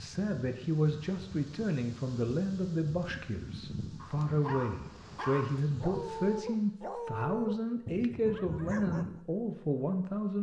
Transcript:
said that he was just returning from the land of the Bashkirs, far away, where he had bought 13,000 acres of land, all for 1,000